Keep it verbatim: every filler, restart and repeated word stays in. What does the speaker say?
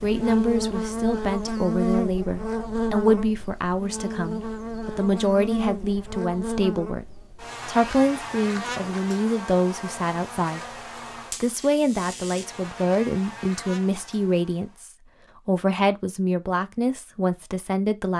Great numbers were still bent over their labor, and would be for hours to come, but the majority had leave to wend stableward. Tarpaulins gleamed over the knees of those who sat outside. This way and that the lights were blurred in, into a misty radiance. Overhead was mere blackness, whence descended the